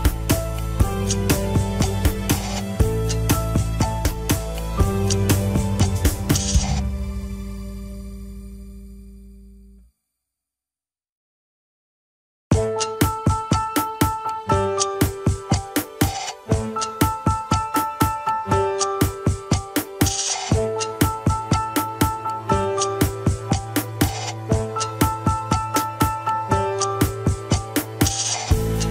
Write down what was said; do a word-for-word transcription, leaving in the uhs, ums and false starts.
(no speech)